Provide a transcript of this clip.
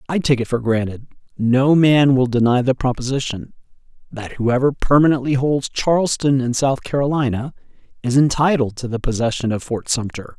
I take it for granted no man will deny the proposition that whoever permanently holds Charleston in South Carolina is entitled to the possession of Fort Sumter.